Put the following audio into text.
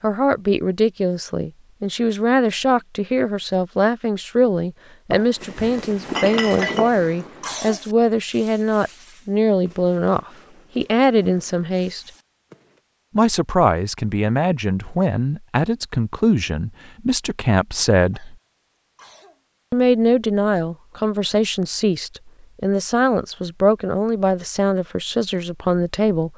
Her heart beat ridiculously, and she was rather shocked to hear herself laughing shrilly at Mr. Pantin's banal inquiry as to whether she had not nearly blown off. He added in some haste, "My surprise can be imagined when, at its conclusion, Mr. Camp said..." She made no denial. Conversation ceased, and the silence was broken only by the sound of her scissors upon the table